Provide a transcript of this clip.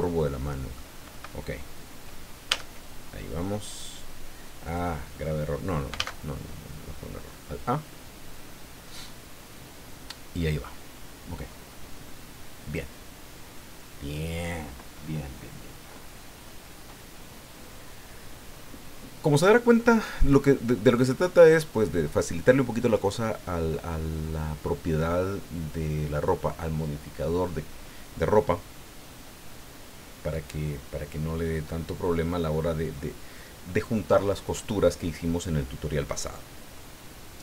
vuela, mano. Ok. Ahí vamos. Ah, grave error. No fue un error. Ah. Y ahí va. Ok. Bien. Como se dará cuenta, de lo que se trata es pues de facilitarle un poquito la cosa a la propiedad de la ropa, al modificador de ropa, para que no le dé tanto problema a la hora de juntar las costuras que hicimos en el tutorial pasado.